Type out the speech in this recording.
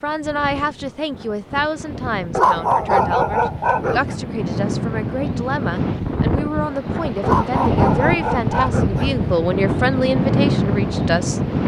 Franz and I have to thank you 1,000 times, Count, returned Albert. You extricated us from a great dilemma, and we were on the point of inventing a very fantastic vehicle when your friendly invitation reached us.